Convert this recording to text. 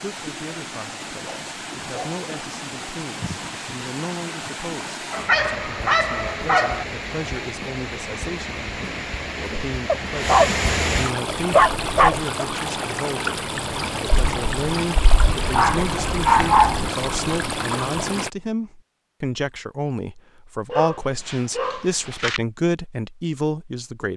Look at the other participants. If you have no antecedent pains, you are no longer supposed to perhaps be at present that pleasure is only the cessation of pain, or pain of pleasure. And you have think pleasure of riches is over. The pleasure of learning, if there is no distinction, is all smoke and nonsense to him? Conjecture only, for of all questions, this respecting good and evil is the greatest.